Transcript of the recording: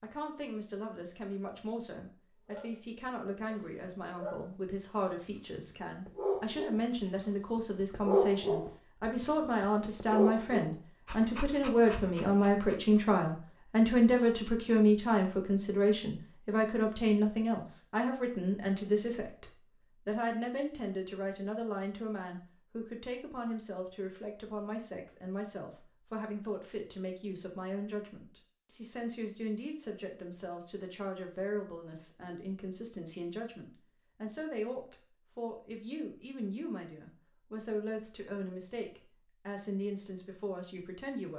I can't think Mr. Lovelace can be much more so. At least he cannot look angry, as my uncle, with his harder features, can. I should have mentioned, that in the course of this conversation, I besought my aunt to stand my friend, and to put in a word for me on my approaching trial; and to endeavour to procure me time for consideration, if I could obtain nothing else. I have written, and to this effect: that I had never intended to write another line to a man who could take upon himself to reflect upon my sex and myself, for having thought fit to make use of my own judgment. These censures do indeed subject themselves to the charge of variableness and inconsistency in judgment: and so they ought: for if you, even you, my dear, were so loth to own a mistake, as in the instance before us you pretend you were,